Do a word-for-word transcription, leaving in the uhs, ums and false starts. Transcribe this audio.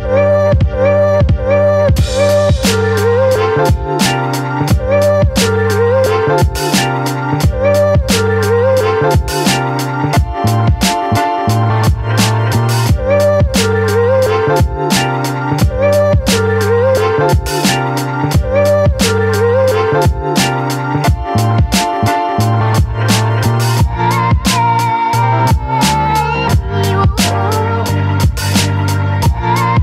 (no speech)